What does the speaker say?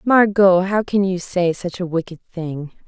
Margot, how can you say such a wicked thing?